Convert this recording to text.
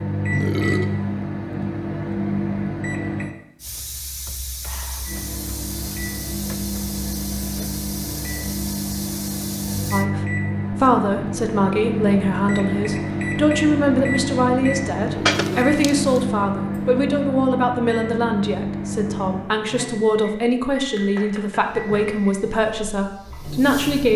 Father, said Maggie, laying her hand on his, don't you remember that Mr. Riley is dead? Everything is sold, Father, but we don't know all about the mill and the land yet, said Tom, anxious to ward off any question leading to the fact that Wakem was the purchaser. Naturally